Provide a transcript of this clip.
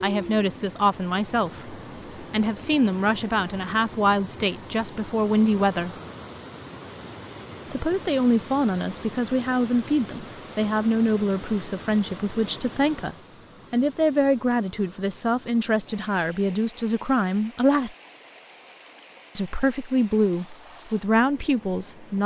I have noticed this often myself, and have seen them rush about in a half-wild state just before windy weather. Suppose they only fawn on us because we house and feed them. They have no nobler proofs of friendship with which to thank us, and if their very gratitude for this self-interested hire be adduced as a crime, alas! They are perfectly blue, with round pupils,